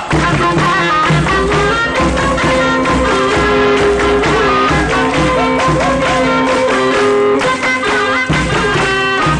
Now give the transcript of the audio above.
(no speech)